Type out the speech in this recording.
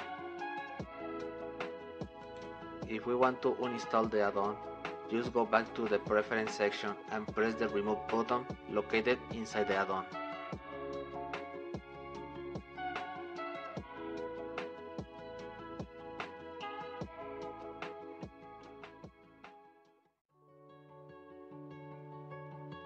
If we want to uninstall the add-on, just go back to the Preference section and press the Remove button located inside the add-on.